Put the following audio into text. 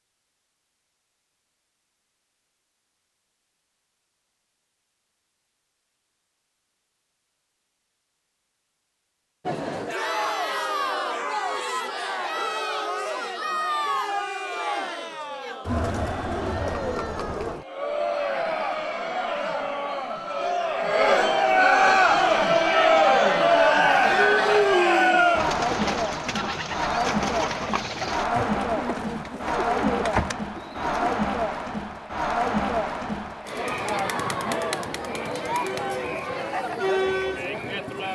(no speech)